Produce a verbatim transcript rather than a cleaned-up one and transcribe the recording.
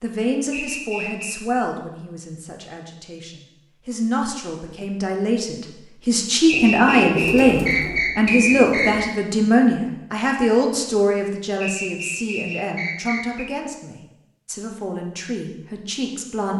The veins of his forehead swelled when he was in such agitation. His nostril became dilated, his cheek and eye inflamed, and his look that of a demoniac. I have the old story of the jealousy of C and M trumped up against me. Of a fallen tree, her cheeks blanched